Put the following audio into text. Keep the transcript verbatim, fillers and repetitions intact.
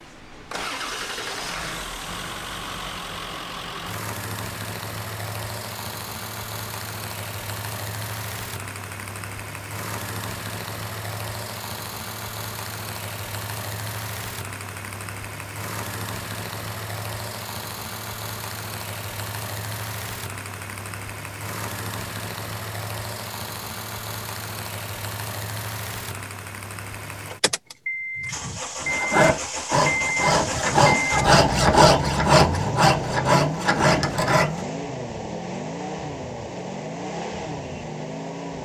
(no speech)